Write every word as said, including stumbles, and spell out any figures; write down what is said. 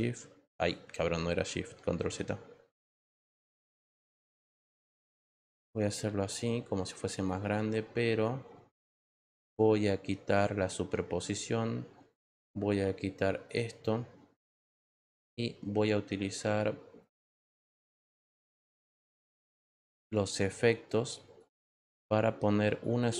Shift. Ay, cabrón, no era Shift, Control Z. Voy a hacerlo así, como si fuese más grande, pero voy a quitar la superposición. Voy a quitar esto. Y voy a utilizar los efectos para poner una